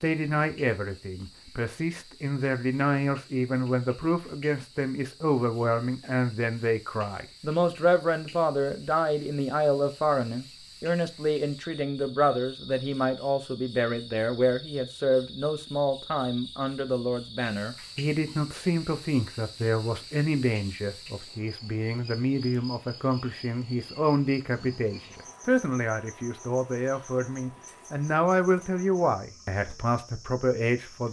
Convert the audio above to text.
They deny everything, persist in their denials even when the proof against them is overwhelming, and then they cry. The Most Reverend Father died in the Isle of Farne, earnestly entreating the brothers that he might also be buried there, where he had served no small time under the Lord's banner. He did not seem to think that there was any danger of his being the medium of accomplishing his own decapitation. Certainly I refused all they offered me, and now I will tell you why. I had passed the proper age for